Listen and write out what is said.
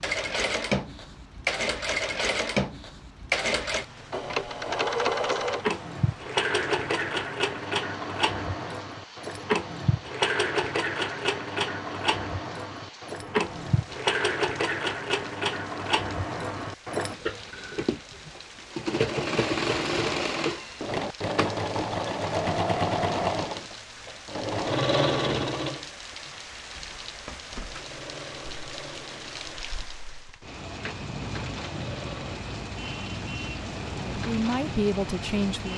We might be able to change the